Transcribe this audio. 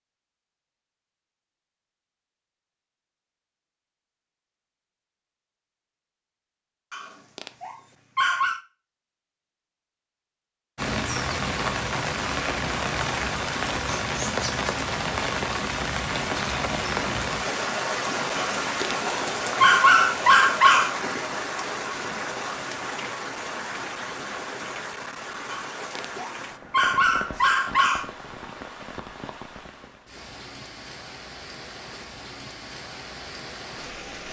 (no speech)